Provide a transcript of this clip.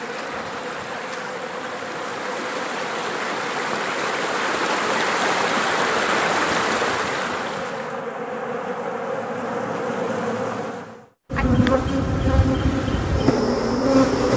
(no speech)